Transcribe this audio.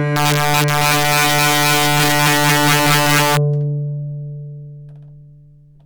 (no speech)